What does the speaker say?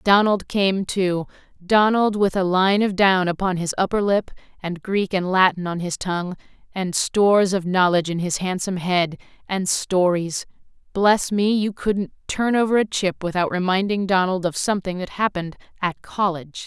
Donald came to, Donald with a line of down upon his upper lip, and Greek and Latin on his tongue, and stores of knowledge in his handsome head, and stories. Bless me, you couldn't turn over a chip without reminding Donald of something that happened at college.